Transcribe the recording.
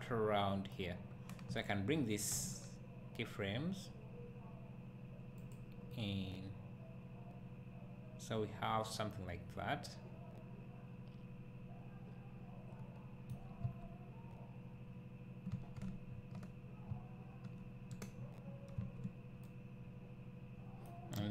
around here. So I can bring these keyframes in. So we have something like that.